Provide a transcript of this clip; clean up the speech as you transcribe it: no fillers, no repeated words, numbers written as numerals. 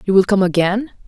You will come again?